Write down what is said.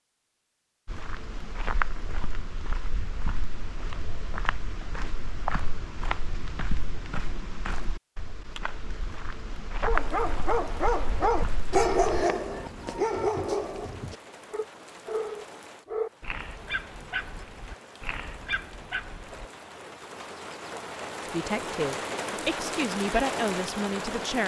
Detective, excuse me, but I owe this money to the charity.